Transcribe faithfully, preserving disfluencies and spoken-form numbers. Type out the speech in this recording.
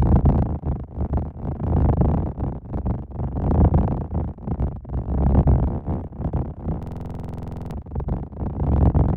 (no speech)